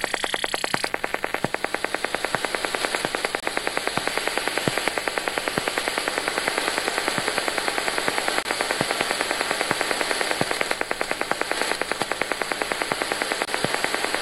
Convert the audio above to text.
(no speech)